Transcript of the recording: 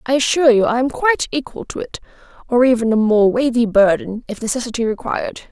I assure you I am quite equal to it, or even a more weighty burden if necessity required.